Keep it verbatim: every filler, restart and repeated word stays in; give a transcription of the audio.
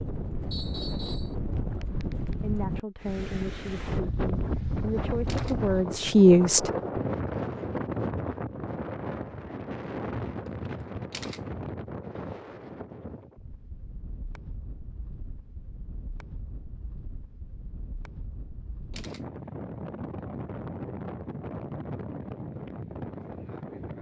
in natural tone in which she was speaking, and the choice of the words she used.